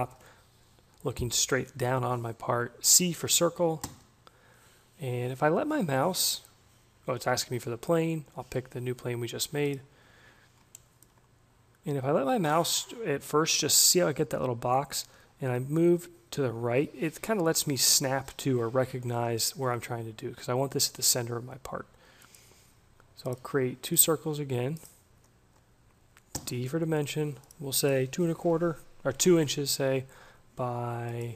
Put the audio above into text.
looking straight down on my part. C for circle. And if I let my mouse, it's asking me for the plane. I'll pick the new plane we just made. And if I let my mouse at first, just see how I get that little box, and I move to the right, it kind of lets me snap to or recognize where I'm trying to do, because I want this at the center of my part. So I'll create 2 circles again. D for dimension, we'll say 2 1/4 or 2 inches, say, by